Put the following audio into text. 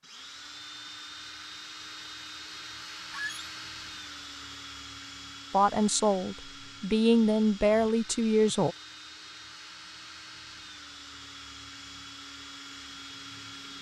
Bought and sold, being then barely 2 years old.